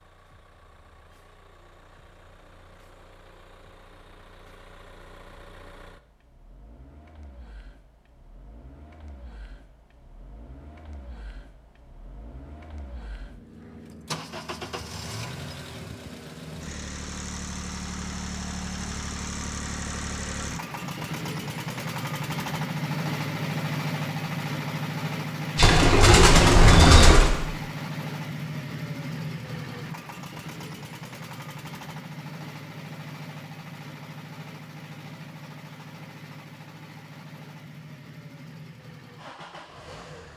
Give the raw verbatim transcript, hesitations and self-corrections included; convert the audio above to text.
(no speech)